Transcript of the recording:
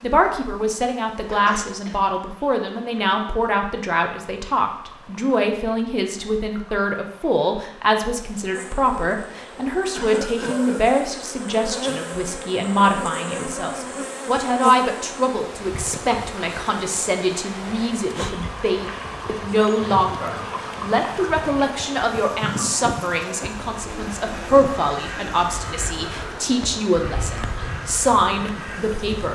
The barkeeper was setting out the glasses and bottle before them, and they now poured out the draught as they talked, Joy filling his to within a third of full, as was considered proper, and Hurstwood taking the barest suggestion of whiskey and modifying it with seltzer. What had I but trouble to expect when I condescended to reason with the babe, but no longer? Let the recollection of your aunt's sufferings in consequence of her folly and obstinacy teach you a lesson. Sign the paper.